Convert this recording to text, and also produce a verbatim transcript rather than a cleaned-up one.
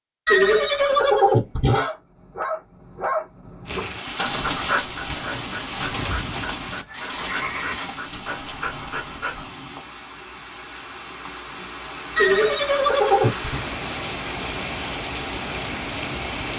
(no speech)